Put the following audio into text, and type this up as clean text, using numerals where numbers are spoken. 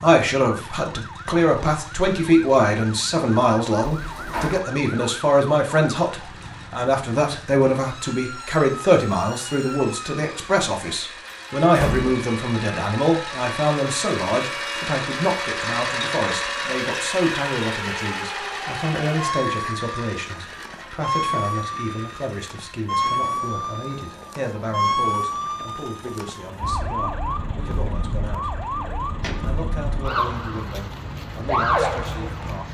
I should have had to clear a path 20 feet wide and 7 miles long to get them even as far as my friend's hut, and after that they would have had to be carried 30 miles through the woods to the express office. When I had removed them from the dead animal, I found them so large that I could not get them out of the forest. They got so tangled up in the trees. I found early stage of these operations. Pratt had found that even the cleverest of schemers cannot work unaided. Here the Baron paused and pulled vigorously on his cigar, which had almost gone out. I looked out of the window and the light stretched in the park.